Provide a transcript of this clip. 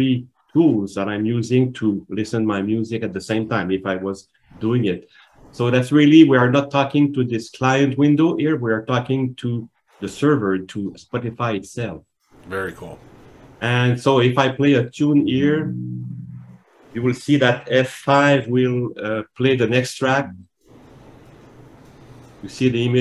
free tools that I'm using to listen to my music at the same time if I was doing it. So that's really, we are not talking to this client window here. We are talking to the server, to Spotify itself. Very cool. And so if I play a tune here, you will see that F5 will play the next track. You see the image.